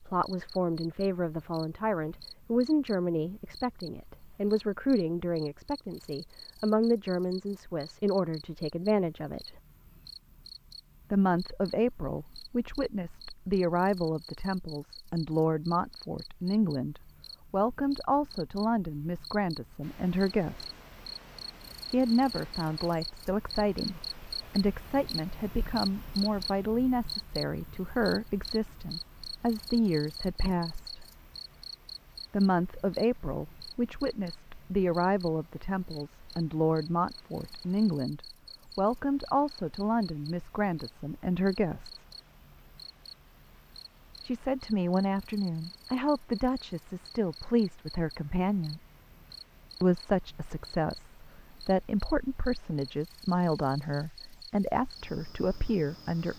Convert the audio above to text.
Plot was formed in favor of the fallen tyrant, who was in Germany expecting it, and was recruiting during expectancy among the Germans and Swiss in order to take advantage of it. The month of April, which witnessed the arrival of the Temples and Lord Montfort in England, welcomed also to London Miss Grandison and her guests. He had never found life so exciting, and excitement had become more vitally necessary to her existence as the years had passed. The month of April, which witnessed the arrival of the Temples and Lord Montfort in England, welcomed also to London Miss Grandison and her guests. She said to me one afternoon, "I hope the Duchess is still pleased with her companion." It was such a success that important personages smiled on her and asked her to appear under